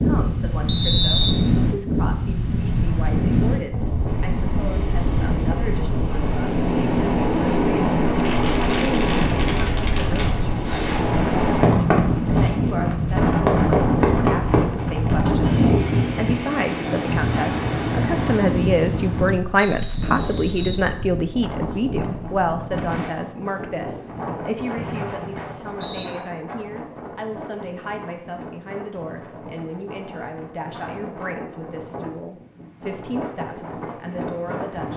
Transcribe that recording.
"Come," said Monte Cristo, "this cross seems to me to be wisely boarded. I suppose I shall found another additional bungalow, maybe the whole first phase of houses. Not much of a village," replied the Count. "And that you are the seventh one doesn't make one ask you the same question." "And besides," said the Countess, "accustomed as he is to burning climates, possibly he does not feel the heat as we do." "Well," said Dantès, "mark this. If you refuse at least to tell Mercédès I am here, I will some day hide myself behind the door, and when you enter I will dash out your brains with this stool. 15 steps, and the door of the dungeon